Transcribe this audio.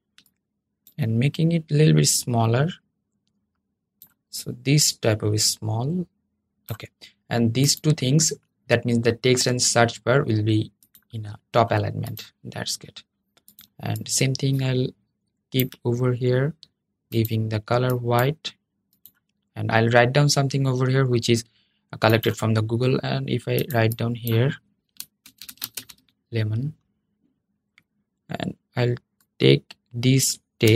and making it a little bit smaller. So this type of is small. Okay, and these two things, that means the text and search bar will be in a top alignment. That's good. And same thing I'll keep over here, giving the color white, and I'll write down something over here which is collected from the Google. And if I write down here lemon, and I'll take this